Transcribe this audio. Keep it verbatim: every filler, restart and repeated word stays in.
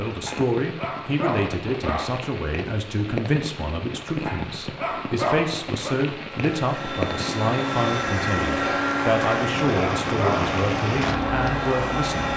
told a story, he related it in such a way as to convince one of its truthfulness. His face was so lit up by the sly fun it contained, that I was sure the story was worth relating and worth listening